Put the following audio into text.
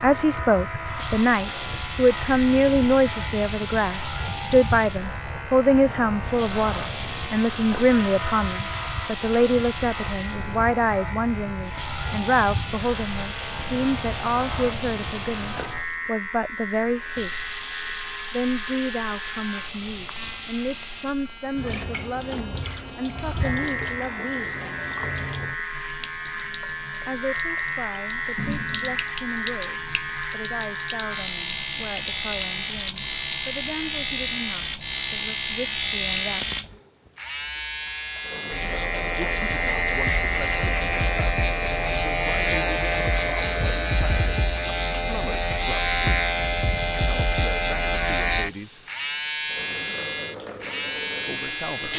As he spoke, the knight, who had come nearly noiselessly over the grass, stood by them, holding his helm full of water, and looking grimly upon them. But the lady looked up at him with wide eyes wonderingly, and Ralph, beholding her, deemed that all he had heard of her goodness was but the very truth. "Then do thou come with me, and make some semblance of love in me, and suffer me to love thee." As they passed by, the priest blessed him in words, but his eyes scowled on them, whereat the carline grinned. But the damsel heeded him not, but looked wistfully on Ralph. If you once reflect on my travels, you will find me living on a commonplace planet, a plumber's club freak. How absurd that would be of ladies. Over salvage.